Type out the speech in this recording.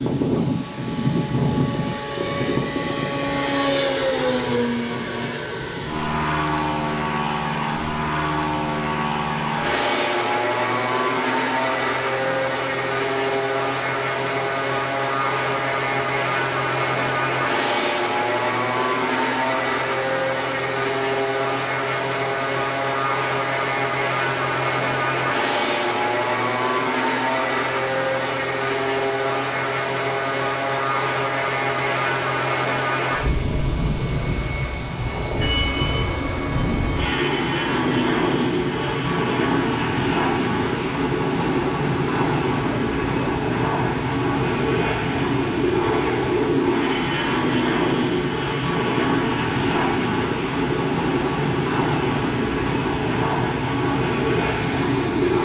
(no speech)